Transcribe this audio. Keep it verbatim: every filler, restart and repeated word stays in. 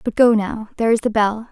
But go now, there is the bell.